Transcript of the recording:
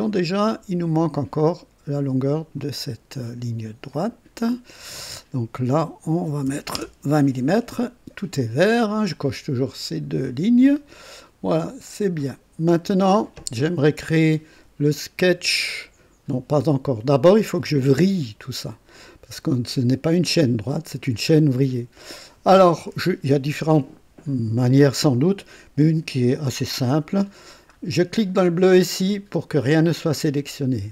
Donc déjà, il nous manque encore la longueur de cette ligne droite. Donc là, on va mettre 20 mm. Tout est vert, hein. Je coche toujours ces deux lignes. Voilà, c'est bien. Maintenant, j'aimerais créer le sketch. Non, pas encore. D'abord, il faut que je vrille tout ça. Parce que ce n'est pas une chaîne droite, c'est une chaîne vrillée. Alors, il y a différentes manières sans doute, mais une qui est assez simple. Je clique dans le bleu ici pour que rien ne soit sélectionné.